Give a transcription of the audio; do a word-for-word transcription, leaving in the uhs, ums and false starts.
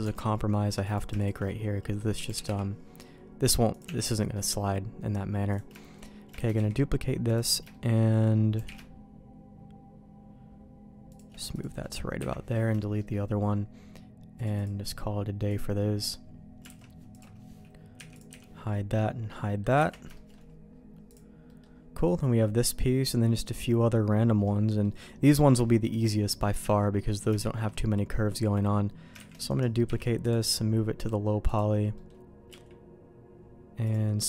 is a compromise I have to make right here, because this just um this won't this isn't going to slide in that manner. Okay, going to duplicate this and just move that to right about there and delete the other one and just call it a day for those. Hide that and hide that. Cool, then we have this piece and then just a few other random ones, and these ones will be the easiest by far because those don't have too many curves going on. So I'm going to duplicate this and move it to the low poly and